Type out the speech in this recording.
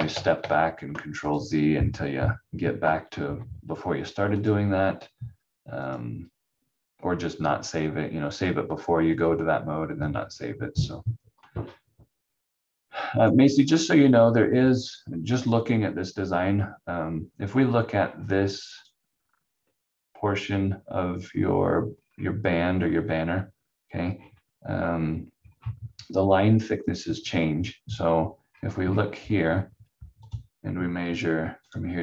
step back and Control Z until you get back to before you started doing that, or just not save it, save it before you go to that mode and then not save it. So Macy, just so you know, there is, just looking at this design, if we look at this portion of your band or your banner, okay, the line thicknesses change. So if we look here and we measure from here